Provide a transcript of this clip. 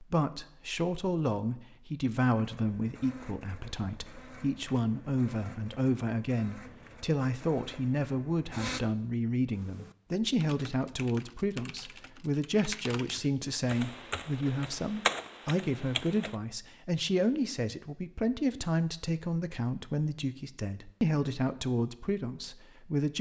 But, short or long, he devoured them with equal appetite, each one over and over again, till I thought he never would have done rereading them. Then she held it out towards Prudence, with a gesture which seemed to say, "Will you have some?" I gave her good advice, and she only says it will be plenty of time to take on the Count when the Duke is dead. She held it out towards Prudence, with a